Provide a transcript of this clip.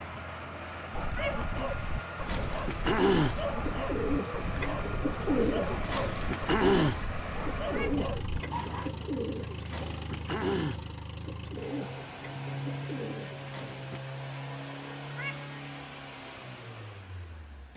(no speech)